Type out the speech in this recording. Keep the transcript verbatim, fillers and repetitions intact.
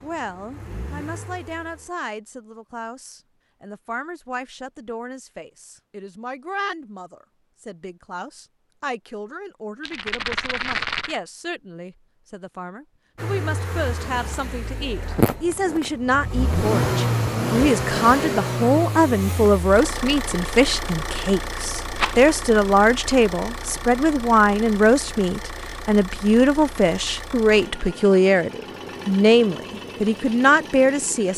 Well, I must lie down outside, said Little Klaus. And the farmer's wife shut the door in his face. It is my grandmother, said Big Klaus. I killed her in order to get a bushel of money. Yes, certainly, said the farmer. But we must first have something to eat. He says we should not eat porridge, for he has conjured the whole oven full of roast meats and fish and cakes. There stood a large table, spread with wine and roast meat, and a beautiful fish, great peculiarity, namely, that he could not bear to see a